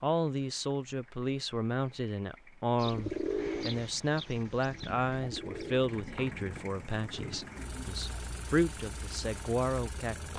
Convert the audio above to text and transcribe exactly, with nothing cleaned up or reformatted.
All these soldier police were mounted and armed, and their snapping black eyes were filled with hatred for Apaches, the fruit of the saguaro cactus.